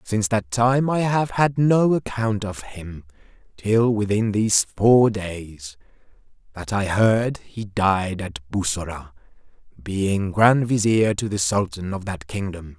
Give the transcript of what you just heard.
Since that time I have had no account of him, till within these 4 days, that I heard he died at Bussorah, being Grand Vizier to the Sultan of that kingdom.